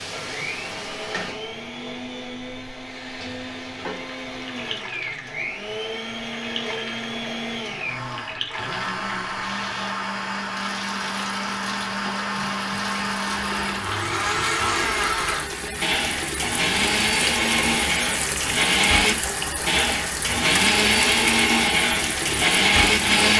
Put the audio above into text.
(no speech)